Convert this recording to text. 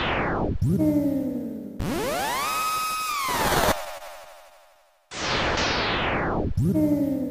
(no speech)